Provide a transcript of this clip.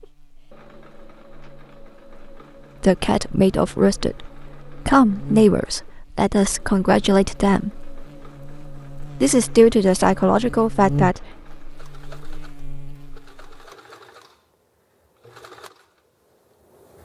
The cat made of roasted. Come, neighbors, let us congratulate them. This is due to the psychological fact that